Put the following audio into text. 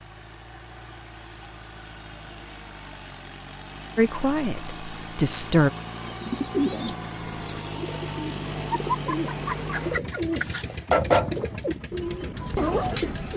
Very quiet. Disturbed.